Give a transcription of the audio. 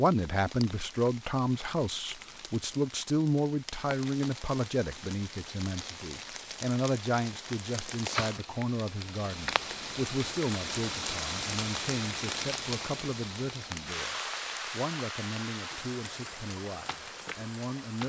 One that happened bestrode Tom's house, which looked still more retiring and apologetic beneath its immensity, and another giant stood just inside the corner of his garden, which was still not built upon and unchanged except for a couple of advertisement boards, one recommending a 2 and 6 penny watch, and one a